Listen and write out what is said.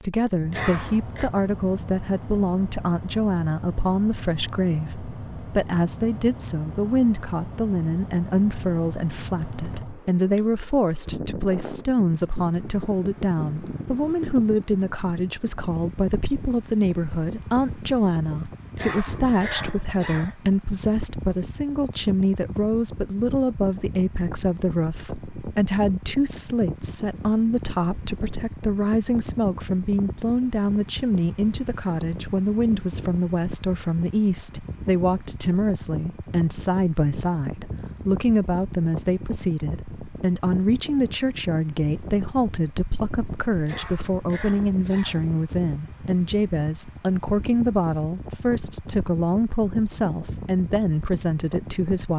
Together, they heaped the articles that had belonged to Aunt Joanna upon the fresh grave. But as they did so, the wind caught the linen and unfurled and flapped it, and they were forced to place stones upon it to hold it down. The woman who lived in the cottage was called by the people of the neighborhood Aunt Joanna. It was thatched with heather, and possessed but a single chimney that rose but little above the apex of the roof, and had 2 slates set on the top to protect the rising smoke from being blown down the chimney into the cottage when the wind was from the west or from the east. They walked timorously, and side by side, looking about them as they proceeded, and on reaching the churchyard gate they halted to pluck up courage before opening and venturing within, and Jabez, uncorking the bottle, first took a long pull himself, and then presented it to his wife.